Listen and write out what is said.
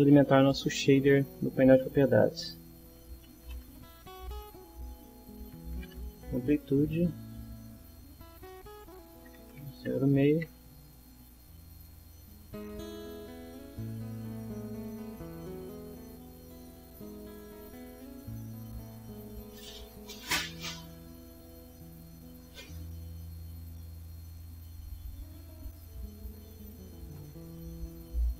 alimentar nosso shader no painel de propriedades. Amplitude 0,5.